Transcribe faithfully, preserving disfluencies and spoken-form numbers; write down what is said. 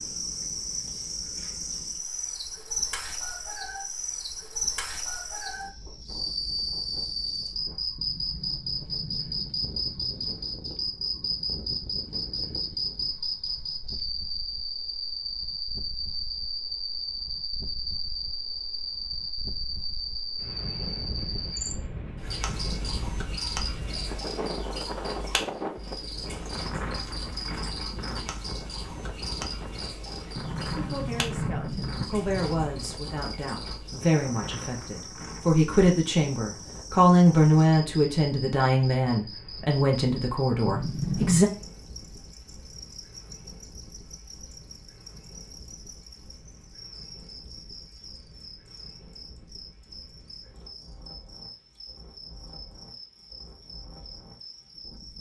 Colbert was, without doubt, very much affected, for he quitted the chamber, calling Bernouin to attend to the dying man, and went into the corridor. Exa-